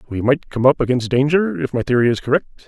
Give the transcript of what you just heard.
We might come up against danger if my theory is correct.